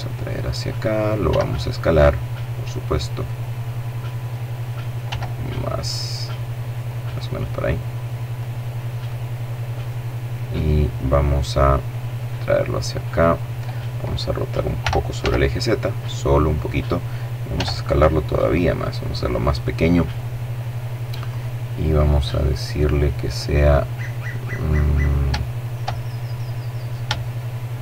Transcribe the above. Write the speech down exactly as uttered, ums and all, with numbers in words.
a traer hacia acá, lo vamos a escalar, por supuesto, más, más o menos por ahí, y vamos a traerlo hacia acá. Vamos a rotar un poco sobre el eje Z, solo un poquito. Vamos a escalarlo todavía más, vamos a hacerlo más pequeño y vamos a decirle que sea mmm,